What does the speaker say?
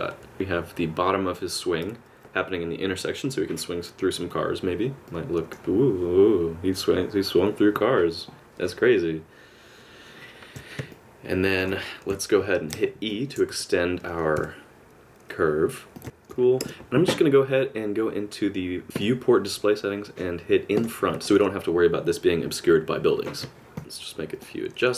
We have the bottom of his swing happening in the intersection, so he can swing through some cars, maybe. Might look, ooh, he swung through cars. That's crazy. And then let's go ahead and hit E to extend our curve. Cool. And I'm just going to go ahead and go into the viewport display settings and hit in front, so we don't have to worry about this being obscured by buildings. Let's just make a few adjustments.